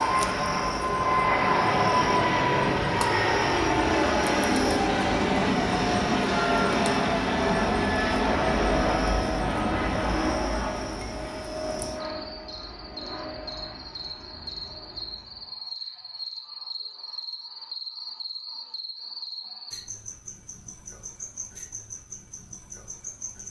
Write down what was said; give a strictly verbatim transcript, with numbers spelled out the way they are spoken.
(no speech)